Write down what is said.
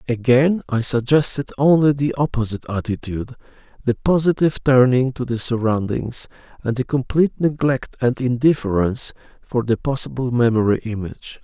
Again, I suggested only the opposite attitude, the positive turning to the surroundings and the complete neglect and indifference for the possible memory image.